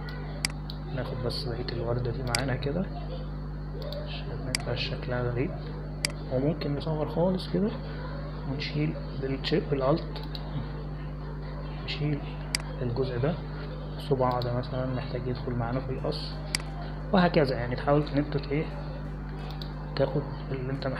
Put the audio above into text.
ناخد بس بقية الوردة دي معانا كده عشان ميبقاش شكلها غريب، وممكن نصغر خالص كده ونشيل بالالت، نشيل الجزء ده. الصباع ده مثلا محتاج يدخل معانا في القص، وهكذا. يعني تحاول ان انت ايه تاخد اللي انت محتاجه.